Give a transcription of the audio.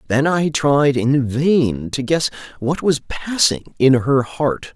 Then I tried in vain to guess what was passing in her heart.